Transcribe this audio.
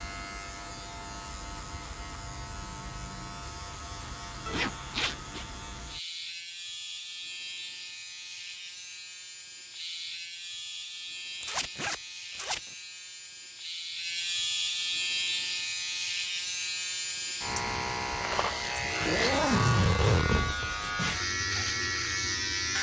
(no speech)